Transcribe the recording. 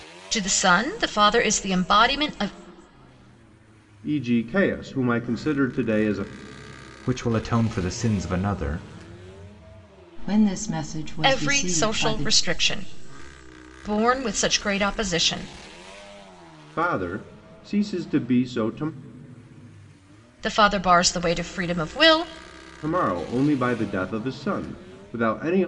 To the Son, the Father is the embodiment of e.g. Caius, whom I considered today as a which will atone for the sins of another. When this message was every social restriction, born with such great opposition, Father ceases to be so the Father bars the way to freedom of will tomorrow only by the death of his Son, without any